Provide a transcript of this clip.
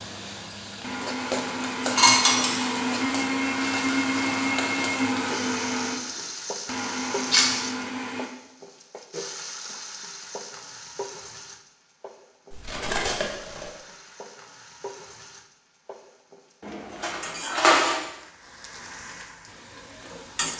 (no speech)